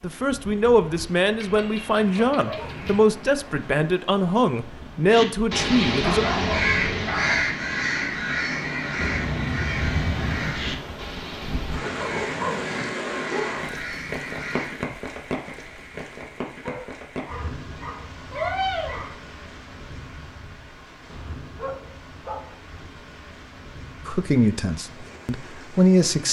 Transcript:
The first we know of this man is when we find Jean, the most desperate bandit unhung, nailed to a tree with his cooking utensil. When he has succeeded